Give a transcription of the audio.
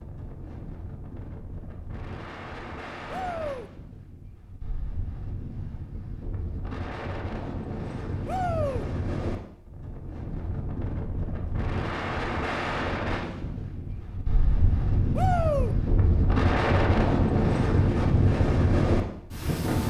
(no speech)